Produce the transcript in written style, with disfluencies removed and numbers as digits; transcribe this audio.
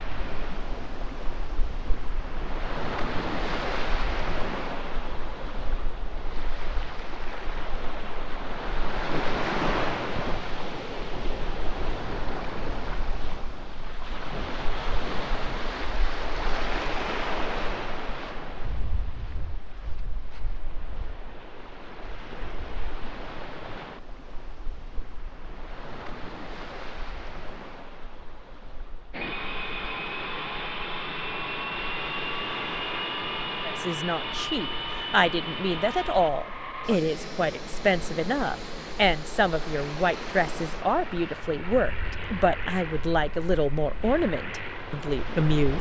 This is not cheap. I didn't mean that at all. It is quite expensive enough, and some of your white dresses are beautifully worked, but I would like a little more ornament," amused.